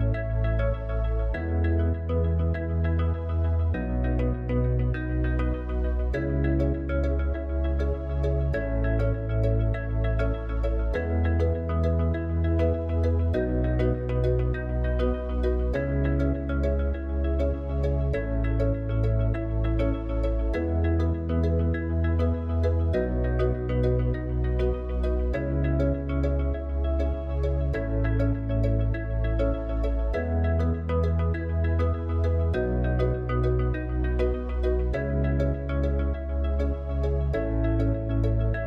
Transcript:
(no speech)